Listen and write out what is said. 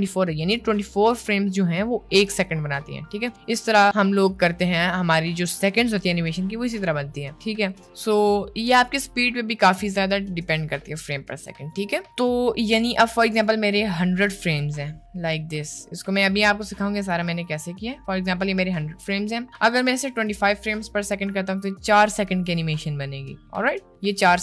24 है, यानी 24 फ्रेम्स जो हैं वो 1 सेकंड बनाती हैं। ठीक है, इस तरह हम लोग करते हैं, हमारी जो सेकंड्स होती है एनिमेशन की वो इसी तरह बनती है। ठीक है, सो ये आपके स्पीड पे भी काफी ज्यादा डिपेंड करती है, फ्रेम पर सेकंड। ठीक है, तो यानी अब फॉर एग्जांपल मेरे 100 फ्रेम्स हैं लाइक दिस, इसको मैं अभी आपको सिखाऊंगा सारा मैंने कैसे किया। फॉर एग्जांपल ये मेरे 100 फ्रेम्स हैं, अगर मैं इसे 25 फ्रेम्स पर सेकंड करता हूँ तो 4 सेकंड की एनिमेशन बनेगी। ऑलराइट, ये 4